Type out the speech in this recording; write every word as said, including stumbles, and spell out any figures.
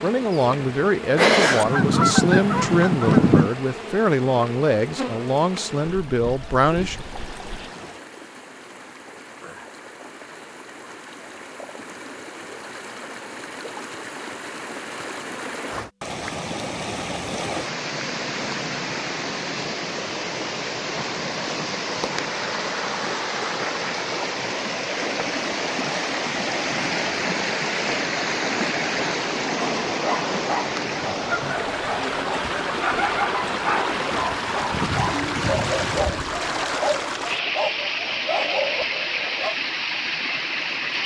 Running along the very edge of the water was a slim, trim little bird with fairly long legs, a long, slender bill, brownish.